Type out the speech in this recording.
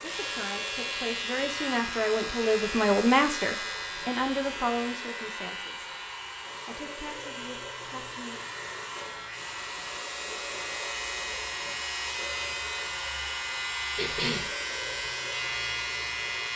This occurrence took place very soon after I went to live with my old master, and under the following circumstances. I took custody